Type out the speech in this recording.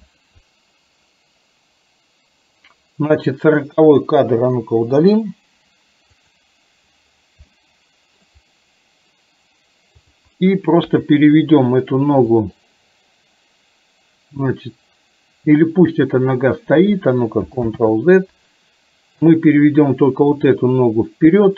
Значит, 40-й кадр, а ну-ка удалим. И просто переведем эту ногу. Значит, или пусть эта нога стоит, а ну-ка Ctrl-Z. Мы переведем только вот эту ногу вперед.